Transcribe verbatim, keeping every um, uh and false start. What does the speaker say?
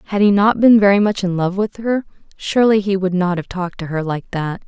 Had he not been very much in love with her, surely he would not have talked to her like that.